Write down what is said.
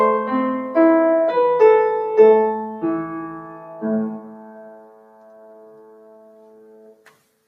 (no speech)